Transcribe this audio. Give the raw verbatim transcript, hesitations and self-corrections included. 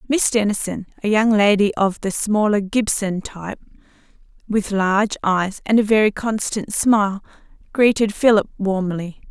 Miss Denison, a young lady of the smaller Gibson type, with large eyes and a very constant smile, greeted Philip warmly.